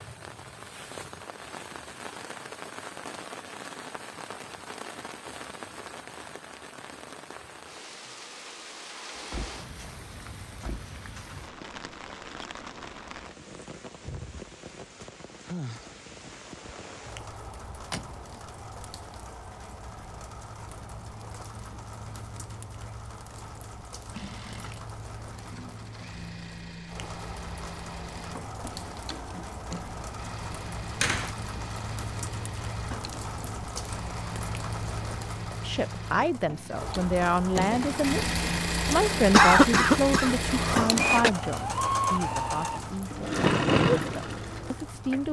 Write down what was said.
Ships hide themselves when they are on land, isn't it? My friend bought me the clothes in the £2 5 job. He's the fastest easy. If it's steamed